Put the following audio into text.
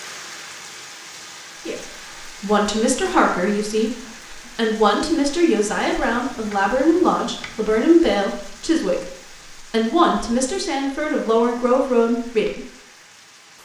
Here. 1 to Mr. Harker, you see, and 1 to Mr. Josiah Brown of Laburnum Lodge, Laburnum Vale, Chiswick, and 1 to Mr. Sandford of Lower Grove Road, Reading.